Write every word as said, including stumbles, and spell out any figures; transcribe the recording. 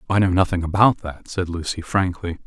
"I know nothing about that," said Lucy frankly.